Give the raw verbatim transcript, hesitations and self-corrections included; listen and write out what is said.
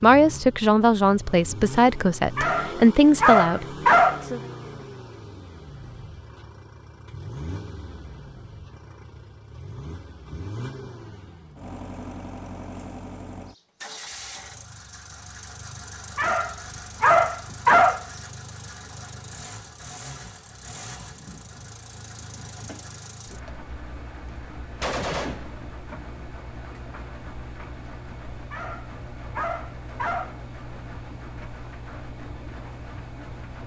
Marius took Jean Valjean's place beside Cosette, and things fell out.